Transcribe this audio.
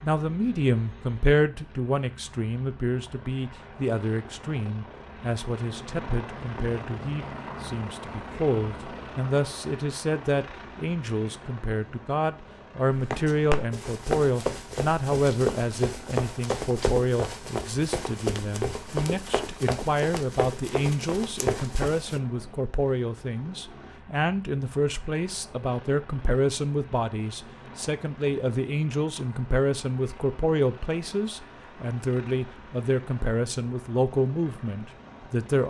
Now the medium compared to one extreme appears to be the other extreme, as what is tepid compared to heat seems to be cold. And thus it is said that angels compared to God are material and corporeal, not however as if anything corporeal existed in them. We next inquire about the angels in comparison with corporeal things, and in the first place about their comparison with bodies, secondly of the angels in comparison with corporeal places, and thirdly of their comparison with local movement. That there